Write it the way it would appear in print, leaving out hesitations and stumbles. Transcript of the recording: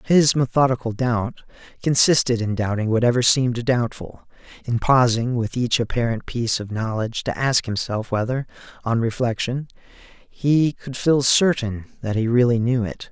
His methodical doubt consisted in doubting whatever seemed doubtful, in pausing with each apparent piece of knowledge to ask himself whether, on reflection, he could feel certain that he really knew it.